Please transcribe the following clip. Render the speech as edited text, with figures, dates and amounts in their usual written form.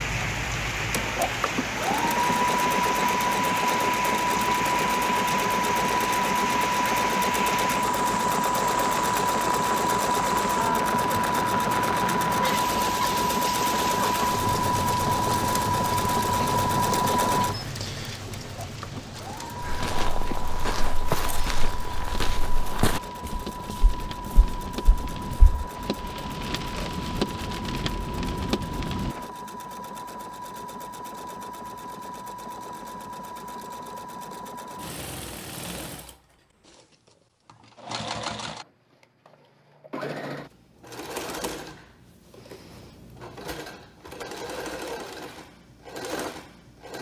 (no speech)